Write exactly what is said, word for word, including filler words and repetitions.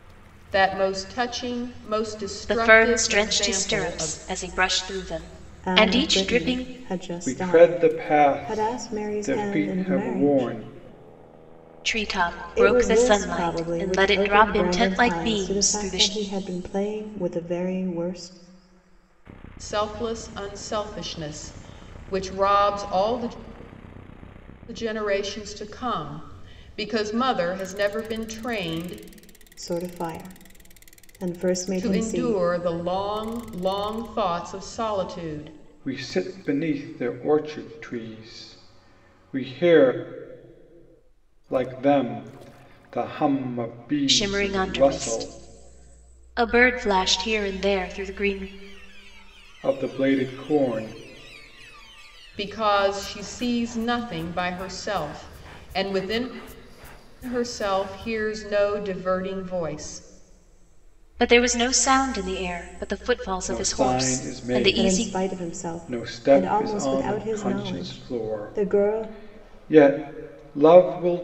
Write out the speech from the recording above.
That most touching, most destructive. The ferns drenched his stirrups as he brushed through them, um, and each Brittany dripping. Had just we tread the path had asked Mary's their feet have marriage. worn. Treetop broke the sunlight and let it drop in tent-like beams through the sh- he had been playing with the very worst. Selfless unselfishness, which robs all the, the generations to come, because Mother has never been trained sort of fire, and first made to endure see. the long, long thoughts of solitude. We sit beneath their orchard trees. We hear, like them, the hum of bees shimmering under rustle. A bird flashed here and there through the green of the bladed corn. Because she sees nothing by herself, and within herself hears no diverting voice. But there was no sound in the air but the footfalls no of his horse, and the easy in spite of himself, no step and almost is on without his knowledge, floor. The girl. Yet love will